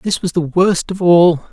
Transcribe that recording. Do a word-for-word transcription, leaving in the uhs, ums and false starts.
This was the worst of all.